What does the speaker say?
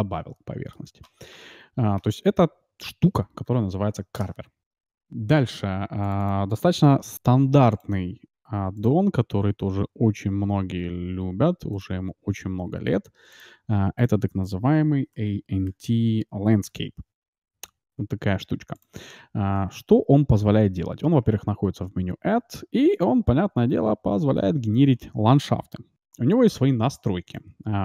добавил к поверхности. То есть это штука, которая называется карвер. Дальше. Достаточно стандартный аддон, который тоже очень многие любят, уже ему очень много лет. Это так называемый ANT Landscape. Вот такая штучка. Что он позволяет делать? Он, во-первых, находится в меню Add, и он, понятное дело, позволяет генерить ландшафты. У него есть свои настройки.